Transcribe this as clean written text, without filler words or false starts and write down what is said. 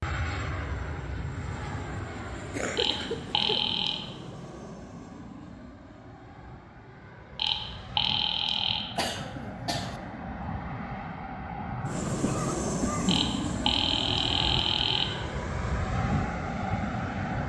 (no speech)